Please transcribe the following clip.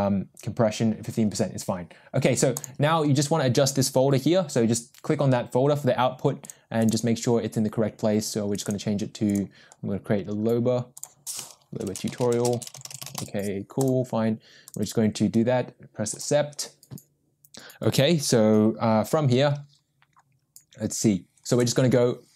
compression 15% is fine. Okay, so now you just want to adjust this folder here. So just click on that folder for the output and just make sure it's in the correct place. So we're just going to change it to, I'm going to create a Loba tutorial. Okay, cool, fine. We're just going to do that, press accept. Okay, so from here, let's see. So we're just going to go